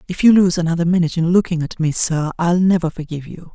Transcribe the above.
If you lose another minute in looking at me, sir, I'll never forgive you.